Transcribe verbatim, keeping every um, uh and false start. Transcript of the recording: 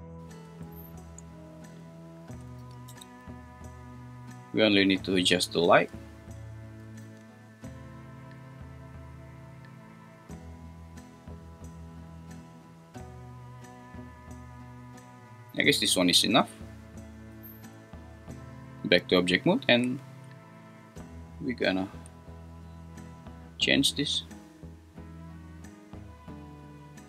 We only need to adjust the light. I guess this one is enough. Back to object mode, and we're gonna change this.